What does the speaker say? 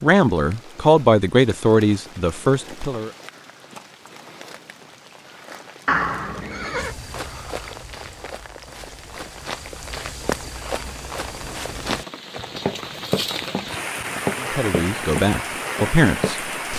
Rambler, called by the great authorities the first pillar. Pedigrees go back, or parents,